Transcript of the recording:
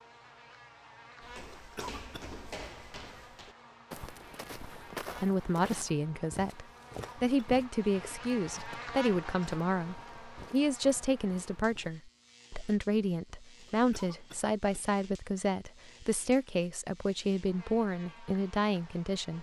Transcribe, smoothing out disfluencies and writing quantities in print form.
And with modesty in Cosette, that he begged to be excused, that he would come tomorrow. He has just taken his departure. And radiant, mounted side by side with Cosette, the staircase up which he had been borne in a dying condition.